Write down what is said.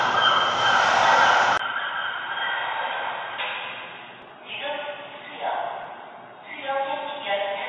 (no speech)